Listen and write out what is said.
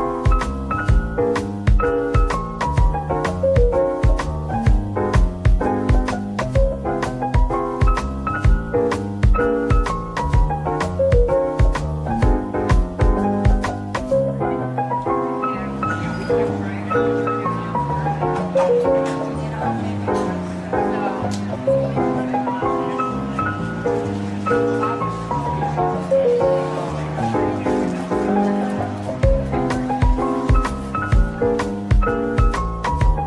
(no speech)